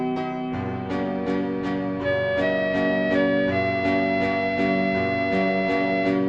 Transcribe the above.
(no speech)